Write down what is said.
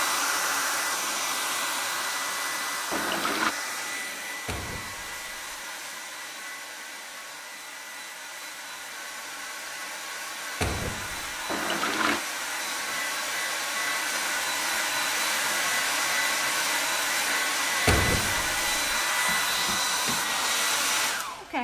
(no speech)